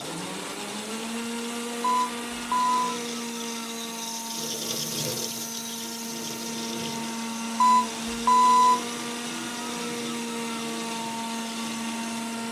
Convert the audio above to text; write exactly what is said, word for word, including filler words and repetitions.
(no speech)